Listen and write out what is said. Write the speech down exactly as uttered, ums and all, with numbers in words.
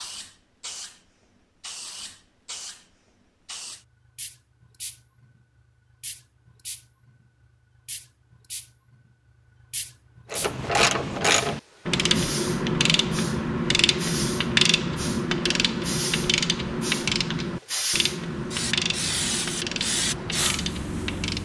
(no speech)